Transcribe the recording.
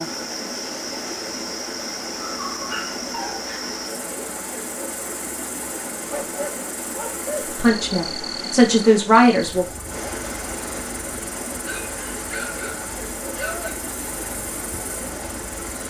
punishment, such as those rioters will.